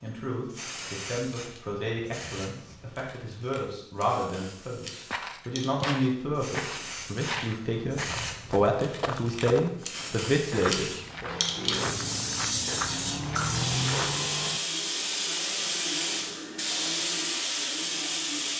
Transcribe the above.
In truth, his sense of prosaic excellence affected his verse rather than his prose, which is not only fervid, richly figured, poetic, as we say, but vitiated.